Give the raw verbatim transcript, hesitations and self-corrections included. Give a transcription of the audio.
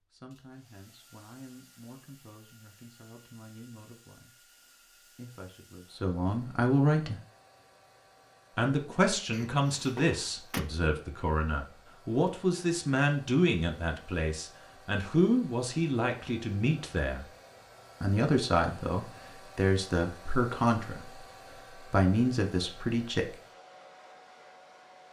some time hence, when I am more composed and reconciled to my new mode of life, if I should live so long, I will write him. And the question comes to this, observed the coroner. What was this man doing at that place, and who was he likely to meet there? On the other side, though, there's the per contra, by means of this pretty chick.